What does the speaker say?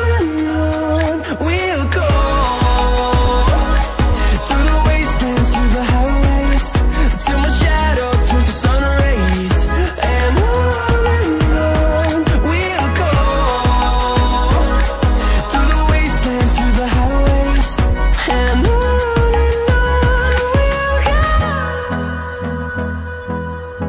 We'll go through the wastelands, through the highways, till my shadow turns to sun rays. And on we'll go through the wastelands, through the highways, and on we'll go.